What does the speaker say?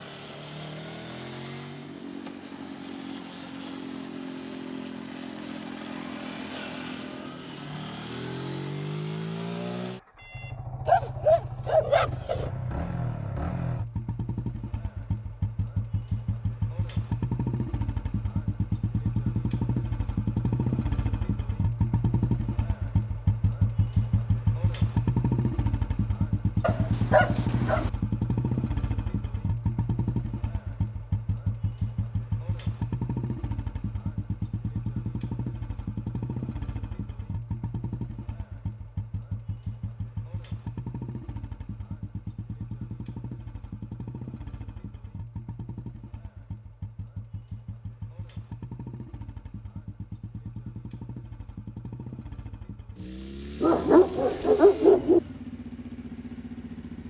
(no speech)